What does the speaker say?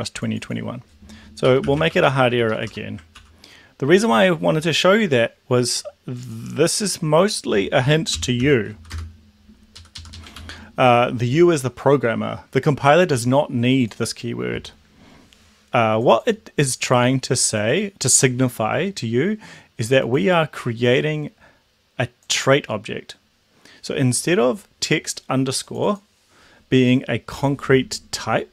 2021. So we'll make it a hard error again. The reason why I wanted to show you that was this is mostly a hint to you. The you is the programmer. The compiler does not need this keyword. What it is trying to say, to signify to you, is that we are creating a trait object. So instead of text underscore being a concrete type,